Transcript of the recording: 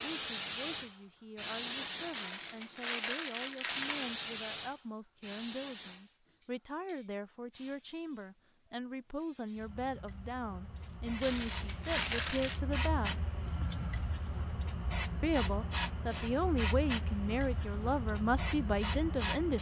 Waited you here are your servants, and shall obey all your commands with our utmost care and diligence. Retire therefore to your chamber, and repose on your bed of down, and when you see fit repair to the bath. Agreeable that the only way you can merit your lover must be by dint of industry.